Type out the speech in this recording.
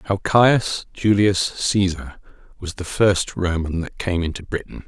How Caius Julius Caesar was the first Roman that came into Britain.